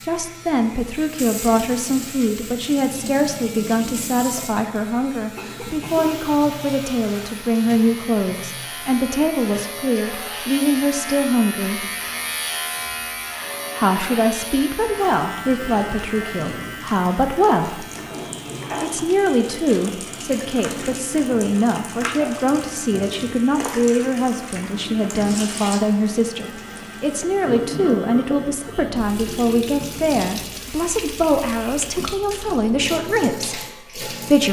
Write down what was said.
Just then Petruchio brought her some food, but she had scarcely begun to satisfy her hunger before he called for the tailor to bring her new clothes, and the table was cleared, leaving her still hungry. "How should I speed but well?" replied Petruchio. "How but well?" "It's nearly 2, said Kate, but civilly enough, for she had grown to see that she could not weary her husband as she had done her father and her sister. "It's nearly 2, and it will be supper time before we get there." "Blessed bow arrows tickling a fellow in the short ribs!"